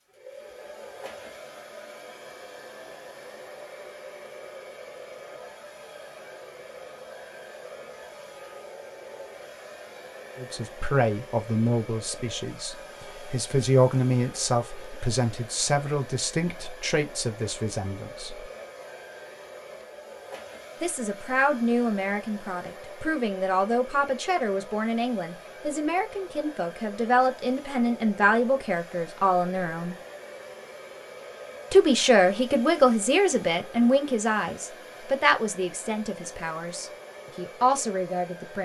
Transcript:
Of prey of the Mogul species. His physiognomy itself presented several distinct traits of this resemblance. This is a proud new American product, proving that although Papa Cheddar was born in England, his American kinfolk have developed independent and valuable characters all on their own. To be sure, he could wiggle his ears a bit and wink his eyes, but that was the extent of his powers. He also regarded the